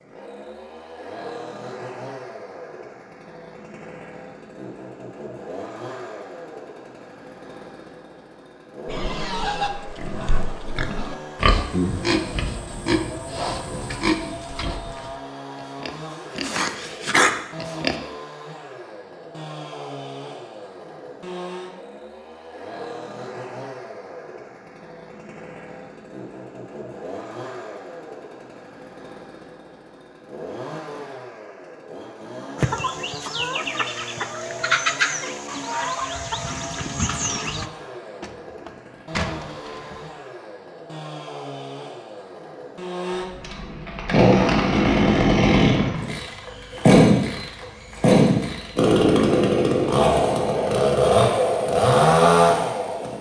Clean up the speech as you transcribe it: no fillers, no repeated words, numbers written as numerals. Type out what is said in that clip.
(no speech)